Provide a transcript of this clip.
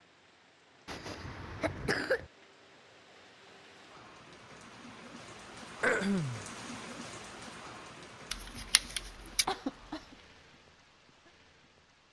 (no speech)